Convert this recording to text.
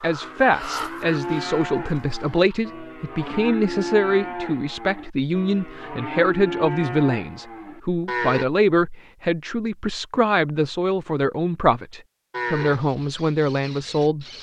As fast as the social tempest ablated, it became necessary to respect the union and heritage of these villeins, who, by their labor, had truly prescribed the soil for their own profit. From their homes when their land was sold,